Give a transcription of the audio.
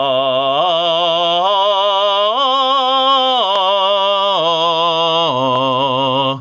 (no speech)